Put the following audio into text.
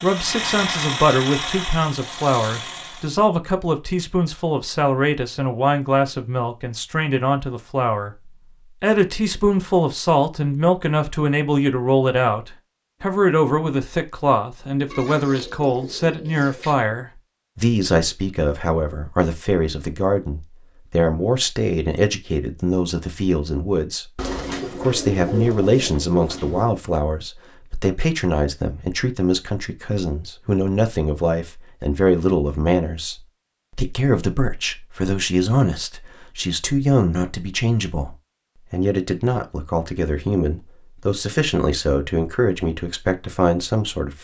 Rub 6 ounces of butter with 2 pounds of flour dissolve a couple of tea spoonsful of saleratus in a wine glass of milk, and strain it on to the flour. Add a tea spoonful of salt, and milk enough to enable you to roll it out. Cover it over with a thick cloth, and if the weather is cold, set it near a fire. These I speak of, however, are the fairies of the garden. They are more staid and educated than those of the fields and woods. Of course they have near relations amongst the wildflowers, but they patronize them and treat them as country cousins, who know nothing of life and very little of manners. Take care of the birch, for though she is honest, she is too young not to be changeable. And yet it did not look altogether human, though sufficiently so to encourage me to expect to find some sort of